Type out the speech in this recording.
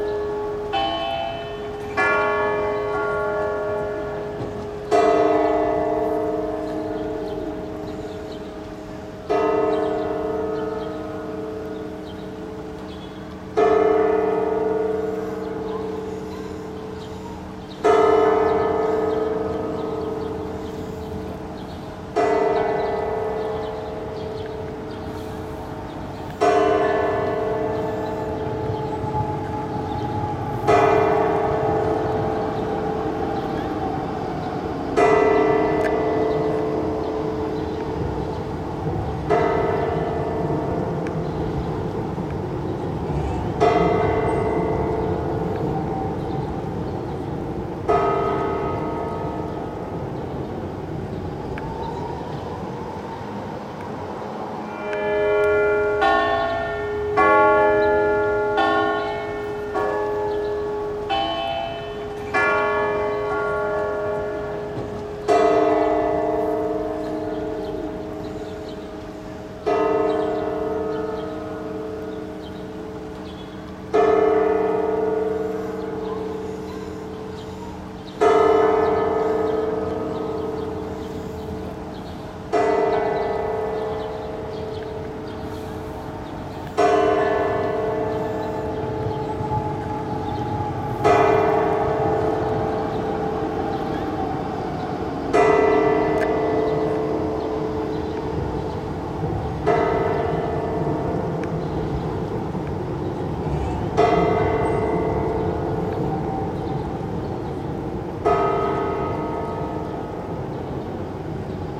(no speech)